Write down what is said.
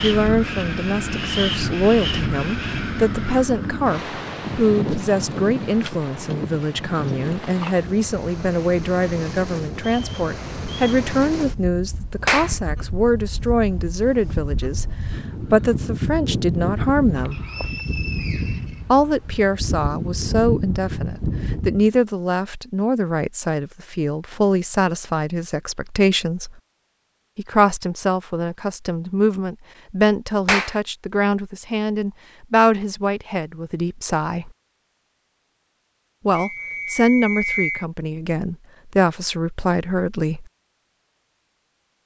He learned from domestic serfs loyal to him that the peasant Karp, who possessed great influence in the village commune and had recently been away driving a government transport, had returned with news that the Cossacks were destroying deserted villages, but that the French did not harm them. All that Pierre saw was so indefinite that neither the left nor the right side of the field fully satisfied his expectations. He crossed himself with an accustomed movement, bent till he touched the ground with his hand, and bowed his white head with a deep sigh. "Well, send No. 3 company again," the officer replied hurriedly.